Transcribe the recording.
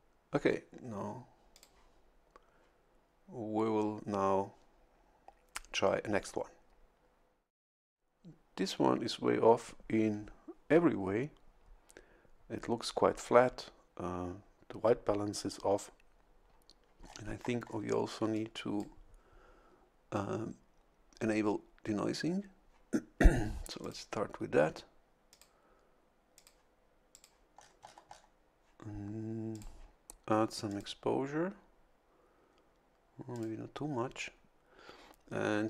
Okay, now we will try a next one. This one is way off in every way. It looks quite flat. The white balance is off, and I think we also need to enable denoising. So let's start with that. Add some exposure, maybe not too much, and